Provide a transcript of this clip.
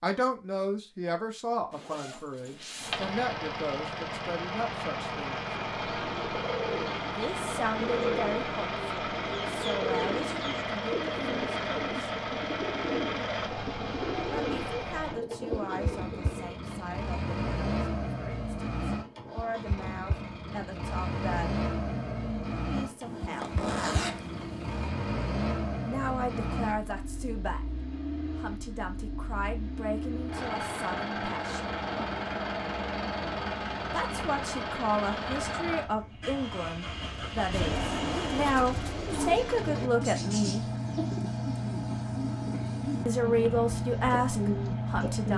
I don't knows he ever saw a fine parade, and met with those that studied up such things. This sounded very hopeful, so Alice repeated the first verse. But if you had the two eyes on the same side of the nose, for instance, or the mouth at the top, that is some help. Now I declare that's too bad, Humpty Dumpty cried, breaking into a sudden passion. That's what you call a history of England, that is. Now, take a good look at me. Is it riddles, you ask? Humpty Dumpty